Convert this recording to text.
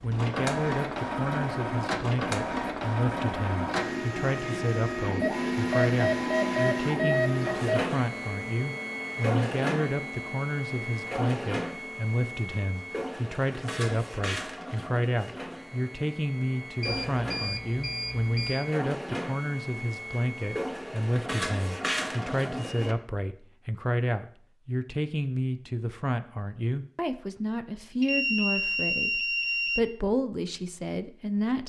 When they gathered up the corners of his blanket and lifted him, he tried to sit upright and cried out, "You're taking me to the front, aren't you?" When they gathered up the corners of his blanket and lifted him, he tried to sit upright and cried out, "You're taking me to the front, aren't you?" When we gathered up the corners of his blanket and lifted him, he tried to sit upright and cried out, "You're taking me to the front, aren't you?" His wife was not afeard nor afraid, but boldly she said, and that